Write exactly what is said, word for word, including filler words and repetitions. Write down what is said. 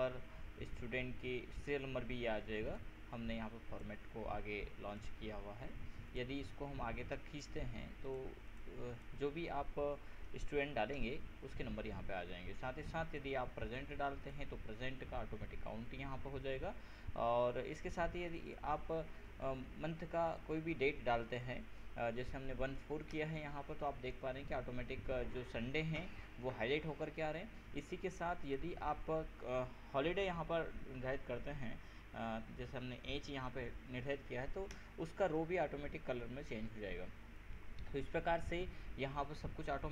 और स्टूडेंट की serial number भी आ जाएगा। हमने यहाँ पर फॉर्मेट को आगे लॉन्च किया हुआ है। यदि इसको हम आगे तक खींचते हैं तो जो भी आप स्टूडेंट डालेंगे उसके नंबर यहाँ पे आ जाएंगे। साथ ही साथ यदि आप प्रेजेंट डालते हैं तो प्रेजेंट का ऑटोमेटिक काउंट यहाँ पर हो जाएगा। और इसके साथ ही यदि आप मंथ का कोई भी डेट डालते हैं, जैसे हमने वन फोर किया है यहाँ पर, तो आप देख पा रहे हैं कि ऑटोमेटिक जो संडे हैं वो हाईलाइट होकर के आ रहे हैं। इसी के साथ यदि आप हॉलीडे यहाँ पर निर्धारित करते हैं, जैसे हमने एच यहाँ पे निर्धारित किया है, तो उसका रो भी ऑटोमेटिक कलर में चेंज हो जाएगा। तो इस प्रकार से यहाँ पर सब कुछ ऑटोमेटिक